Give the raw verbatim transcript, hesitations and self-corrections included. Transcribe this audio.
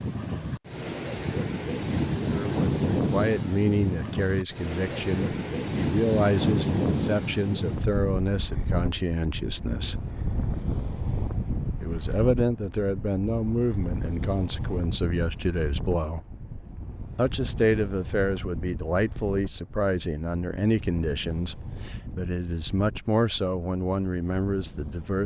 There was a quiet meaning that carries conviction. He realizes the conceptions of thoroughness and conscientiousness. It was evident that there had been no movement in consequence of yesterday's blow. Such a state of affairs would be delightfully surprising under any conditions, but it is much more so when one remembers the diverse